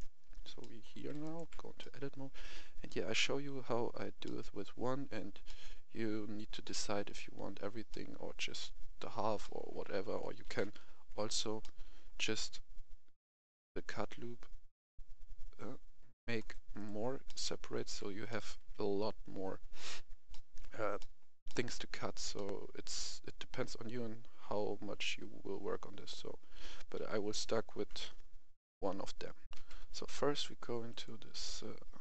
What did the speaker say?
So we're here now, go into edit mode, and yeah, I show you how I do it with one, and you need to decide if you want everything or just the half or whatever, or you can also just the cut loop make more separate, so you have a lot more things to cut. So it depends on you and how much you will work on this. So, but I will start with one of them. So first we go into this